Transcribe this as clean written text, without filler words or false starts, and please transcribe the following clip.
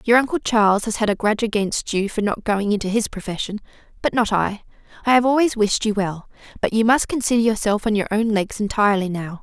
Your Uncle Charles has had a grudge against you for not going into his profession, but not I. I have always wished you well, but you must consider yourself on your own legs entirely now.